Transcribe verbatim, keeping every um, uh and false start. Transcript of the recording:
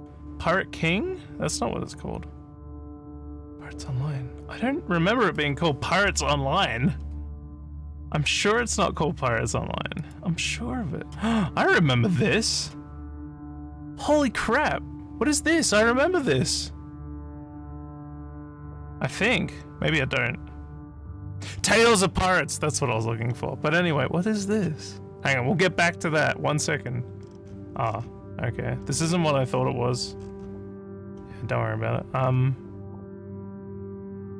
Pirate King? That's not what it's called. Pirates Online. I don't remember it being called Pirates Online. I'm sure it's not called Pirates Online. I'm sure of it. I remember this. Holy crap. What is this? I remember this. I think. Maybe I don't. Tales of Pirates. That's what I was looking for. But anyway, what is this? Hang on, we'll get back to that. One second. Ah, okay. This isn't what I thought it was. Don't worry about it. Um...